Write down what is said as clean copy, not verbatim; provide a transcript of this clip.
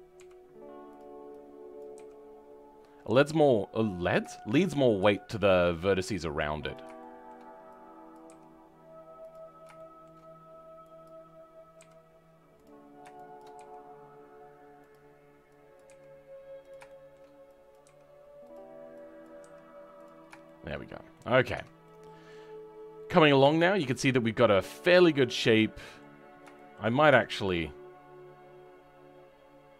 Leads more weight to the vertices around it. There we go. Okay. Coming along now, you can see that we've got a fairly good shape. I might actually